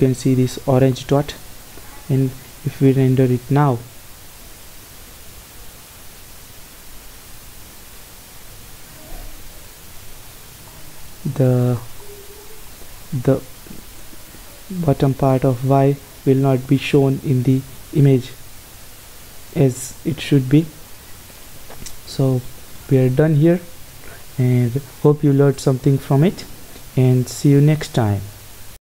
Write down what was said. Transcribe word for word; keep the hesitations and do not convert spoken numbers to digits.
You can see this orange dot, and if we render it now, the the bottom part of Y will not be shown in the image as it should be. So we are done here, and hope you learned something from it, and see you next time.